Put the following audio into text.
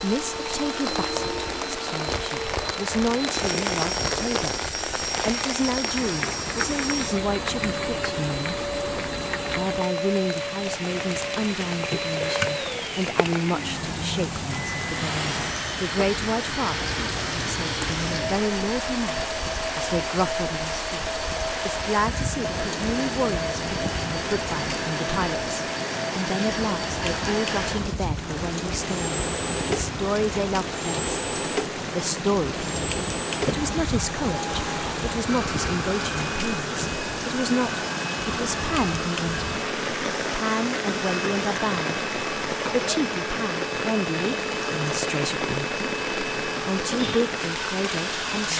Miss Octavia Bassett, was 19 last October, and it is now June. There's no reason why it shouldn't fit, you know. Thereby winning the housemaiden's undying admiration and adding much to the shapeliness of the veranda. The great white fox consulted in a very lordly manner as they gruffered at his feet. Was glad to see that his new warriors protecting the footbank from the pirates. And then at last they all got into bed for Wendy's story. The story they loved best. The story. It was not his courage. It was not his engaging appearance. It was Pan who went. Pan and Wendy and their band. The cheeky Pan, Wendy, demonstrated and too big for Frodo and